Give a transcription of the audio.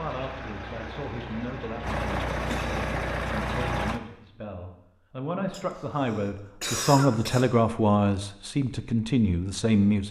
Afterwards, I saw his noble aspect and told him his bell. And when I struck the high road, the song of the telegraph wires seemed to continue the same music.